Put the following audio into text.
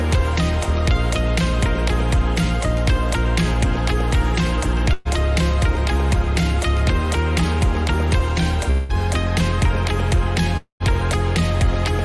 (no speech)